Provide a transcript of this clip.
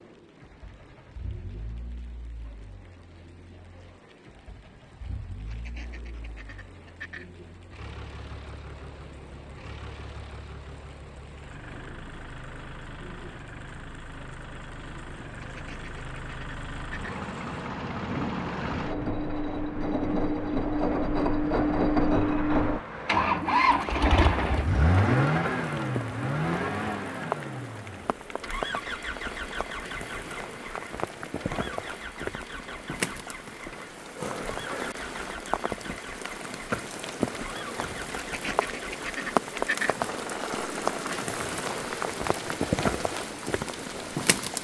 (no speech)